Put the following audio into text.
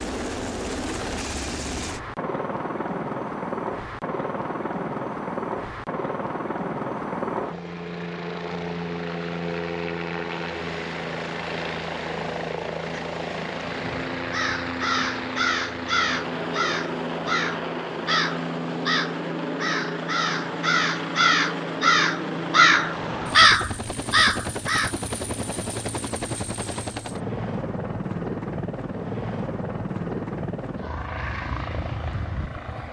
(no speech)